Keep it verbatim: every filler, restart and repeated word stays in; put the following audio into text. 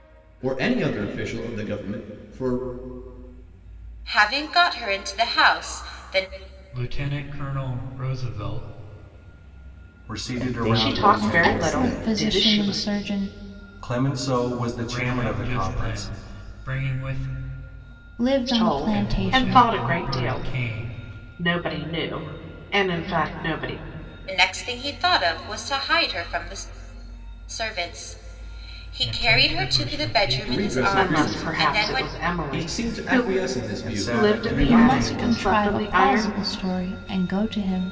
or any other official of the government for... Having got her into the house, the... Lieutenant Colonel Roosevelt were seated around... She talked very little. Physician, surgeon. Clemenceau was the chairman of the conference. Bringing with... Lived on the plantation. And thought a great deal. Nobody knew. And in fact, nobody... The next thing he thought of was to hide her from the servants. He carried her to the bedroom in his arms, and then went... Emily, he seemed to acquiesce in this view. Lived in the attic and slept on the iron story and go to him.